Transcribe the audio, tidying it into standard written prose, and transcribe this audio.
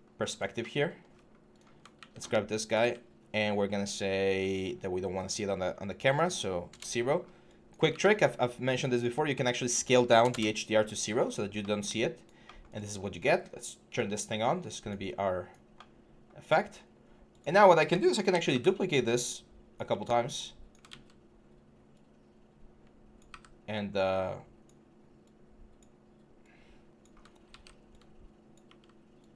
perspective here. Let's grab this guy, and we're gonna say that we don't want to see it on the camera, so 0. Quick trick, I've mentioned this before, you can actually scale down the HDR to 0 so that you don't see it, and this is what you get. Let's turn this thing on. This is gonna be our effect. And now what I can do is I can actually duplicate this a couple times, and